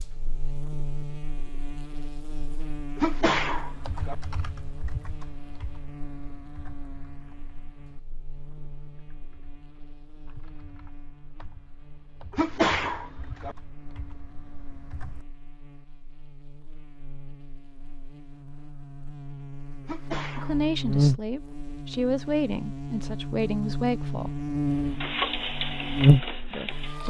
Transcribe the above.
Inclination to sleep, she was waiting, and such waiting was wakeful.